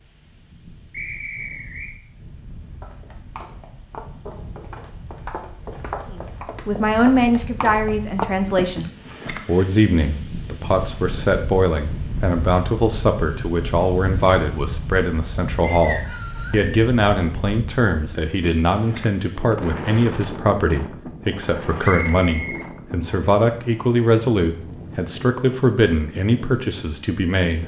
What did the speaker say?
With my own manuscript diaries and translations. Towards evening, the pots were set boiling, and a bountiful supper to which all were invited was spread in the central hall. He had given out in plain terms that he did not intend to part with any of his property, except for current money, and Servadac, equally resolute, had strictly forbidden any purchases to be made